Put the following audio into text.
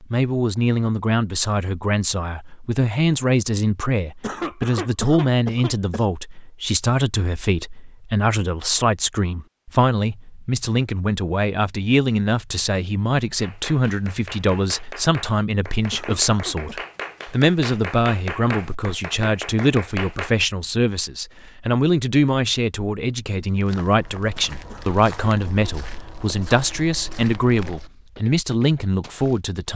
Mabel was kneeling on the ground beside her grandsire, with her hands raised as in prayer, but as the tall man entered the vault, she started to her feet and uttered a slight scream. Finally, Mr. Lincoln went away after yielding enough to say he might accept $250 sometime in a pinch of some sort. The members of the bar here grumble because you charge too little for your professional services, and I'm willing to do my share toward educating you in the right direction. The right kind of metal was industrious and agreeable, and Mr. Lincoln looked forward to the time